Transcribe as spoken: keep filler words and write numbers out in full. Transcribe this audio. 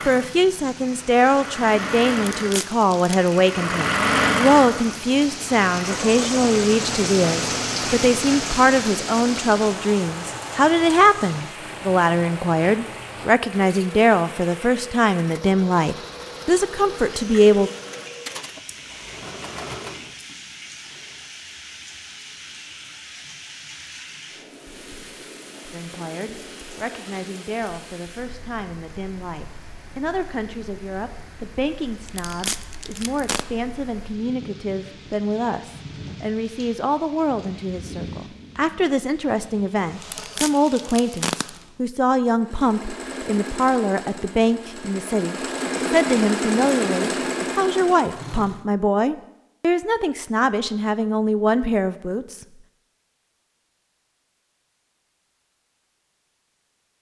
For a few seconds, Daryl tried vainly to recall what had awakened him. Low, confused sounds occasionally reached his ears, but they seemed part of his own troubled dreams. How did it happen? The latter inquired, recognizing Daryl for the first time in the dim light. It is a comfort to be able inquired, recognizing Daryl for the first time in the dim light. In other countries of Europe, the banking snob is more expansive and communicative than with us, and receives all the world into his circle. After this interesting event, some old acquaintance, who saw young Pump in the parlor at the bank in the city, said to him familiarly, "How's your wife, Pump, my boy? There is nothing snobbish in having only one pair of boots."